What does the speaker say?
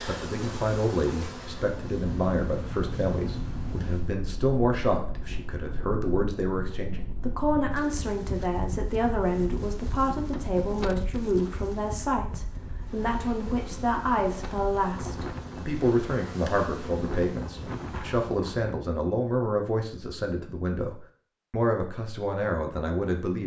But the dignified old lady, respected and admired by the first families, would have been still more shocked if she could have heard the words they were exchanging. The corner answering to theirs at the other end was the part of the table most removed from their sight, and that on which their eyes fell last. People returning from the harbor filled the pavements. A shuffle of sandals and a low murmur of voices ascended to the window. More of a Costaguanero than I would have believed